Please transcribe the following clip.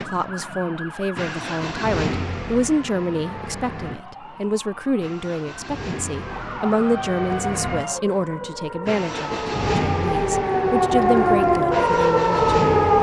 Plot was formed in favor of the fallen tyrant, who was in Germany expecting it, and was recruiting during expectancy among the Germans and Swiss in order to take advantage of it, which did them great good for their